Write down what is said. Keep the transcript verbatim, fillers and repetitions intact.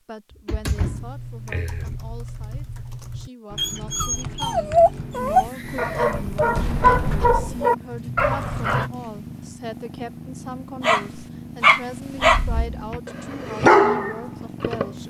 But when they sought for her on all sides, she was not to be found, nor could anyone imagine seeing her depart from the hall. Said the captain some converse, and presently cried out two or three words of Welsh,